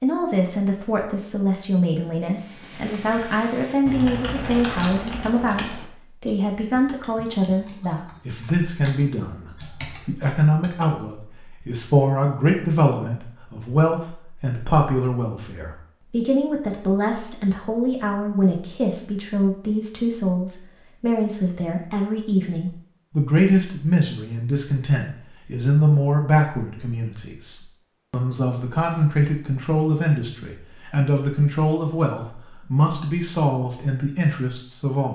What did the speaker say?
In all this, and athwart this celestial maidenliness, and without either of them being able to say how it had come about, they had begun to call each other thou. If this can be done, the economic outlook is for a great development of wealth and popular welfare. Beginning with that blessed and holy hour when a kiss betrothed these two souls, Mary's was there every evening. The greatest misery and discontent is in the more backward communities. Of the concentrated control of industry and of the control of wealth must be solved in the interests of all.